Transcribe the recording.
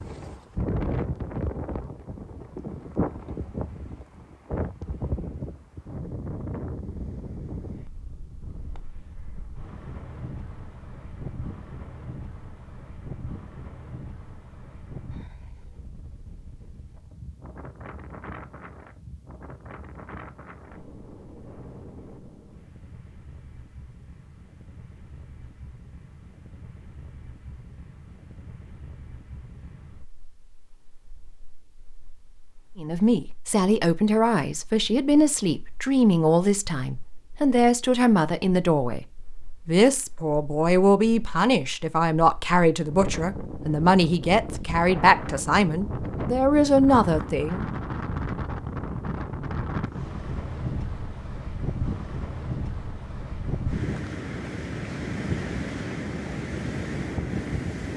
Of me. Sally opened her eyes, for she had been asleep, dreaming all this time, and there stood her mother in the doorway. "This poor boy will be punished if I am not carried to the butcher, and the money he gets carried back to Simon. There is another thing."